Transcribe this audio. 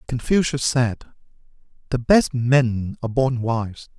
Confucius said, "The best men are born wise."